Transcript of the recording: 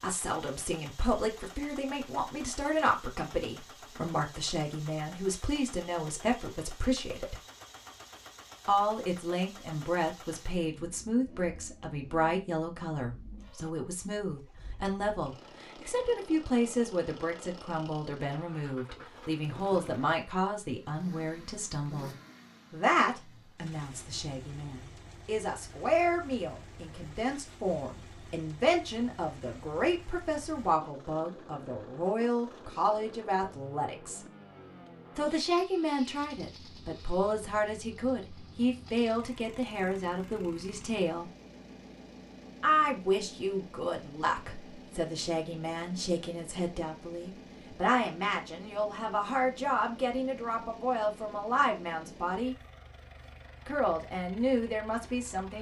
I seldom sing in public for fear they might want me to start an opera company," remarked the Shaggy Man, who was pleased to know his effort was appreciated. All its length and breadth was paved with smooth bricks of a bright yellow color, so it was smooth and level, except in a few places where the bricks had crumbled or been removed, leaving holes that might cause the unwary to stumble. "That," announced the Shaggy Man, "is a square meal in condensed form, invention of the great Professor Wogglebug of the Royal College of Athletics." So the Shaggy Man tried it, but pull as hard as he could, he failed to get the hairs out of the Woozy's tail. "I wish you good luck," said the Shaggy Man, shaking his head doubtfully, "but I imagine you'll have a hard job getting a drop of oil from a live man's body." Curled and knew there must be something